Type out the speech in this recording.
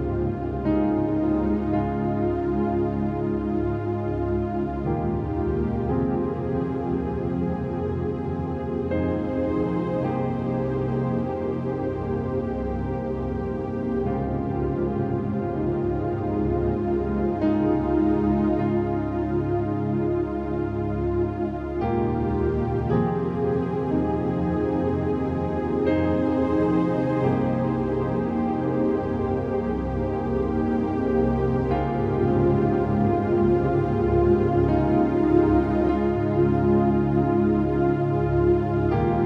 (no speech)